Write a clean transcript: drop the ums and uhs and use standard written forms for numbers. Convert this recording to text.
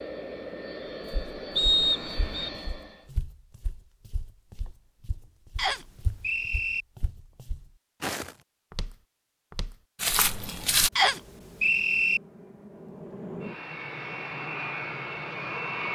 (no speech)